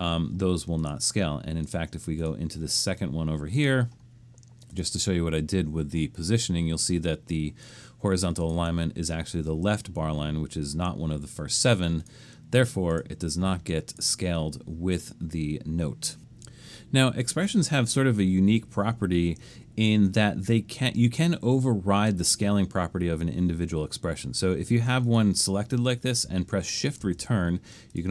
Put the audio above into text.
those will not scale. And in fact, if we go into the second one over here, just to show you what I did with the positioning, you'll see that the horizontal alignment is actually the left bar line, which is not one of the first 7. Therefore, it does not get scaled with the note. Now, expressions have sort of a unique property in that you can override the scaling property of an individual expression. So if you have one selected like this and press Shift Return, you can